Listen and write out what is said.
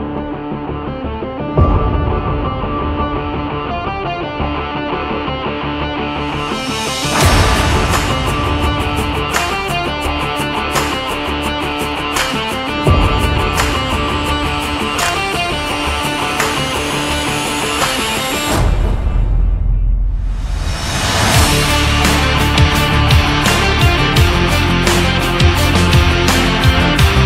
(no speech)